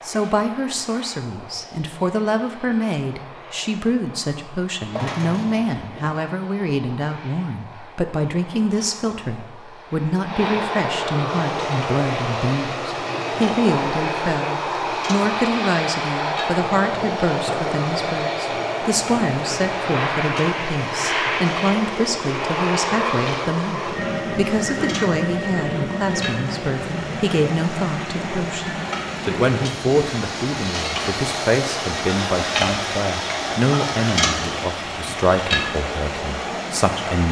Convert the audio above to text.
So by her sorceries, and for the love of her maid, she brewed such a potion that no man, however wearied and outworn, but by drinking this philtre, would not be refreshed in heart and blood and bones. He reeled and fell, nor could he rise again, for the heart had burst within his breast. The squire set forth at a great pace, and climbed briskly till he was halfway up the mountain. Because of the joy he had in clasping his burthen, he gave no thought to the potion. That when he fought in the freedom war, if his face had been by chance fair, no enemy would offer to strike him or hurt him. Such